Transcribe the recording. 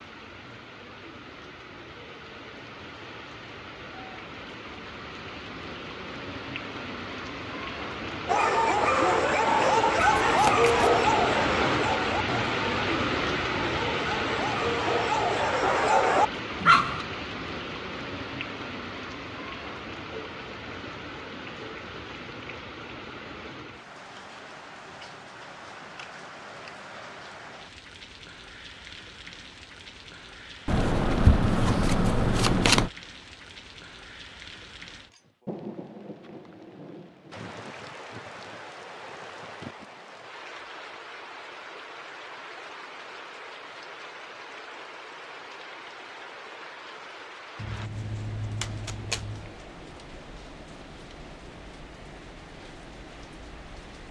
(no speech)